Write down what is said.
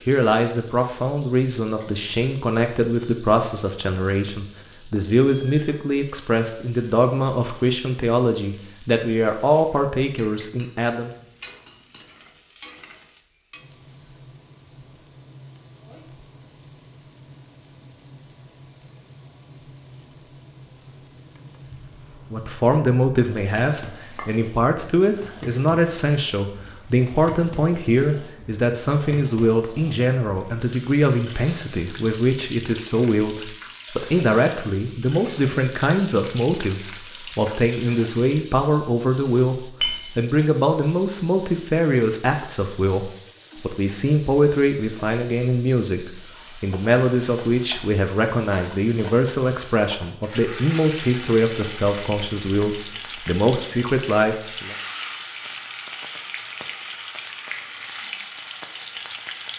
Here lies the profound reason of the shame connected with the process of generation. This view is mythically expressed in the dogma of Christian theology that we are all partakers in Adam's. What form the motive may have, and imparts to it, is not essential. The important point here is that something is willed in general and the degree of intensity with which it is so willed. But indirectly, the most different kinds of motives obtain in this way power over the will, and bring about the most multifarious acts of will. What we see in poetry we find again in music, in the melodies of which we have recognized the universal expression of the inmost history of the self-conscious will, the most secret life.